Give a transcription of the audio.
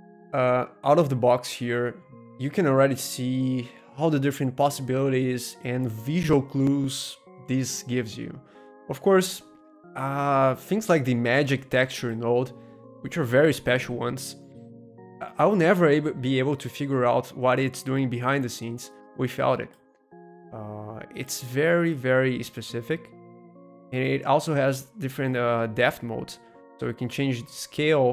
out of the box here, you can already see all the different possibilities and visual clues this gives you. Of course, things like the magic texture node, which are very special ones, I'll never be able to figure out what it's doing behind the scenes without it. It's very, very specific, and it also has different depth modes, so you can change the scale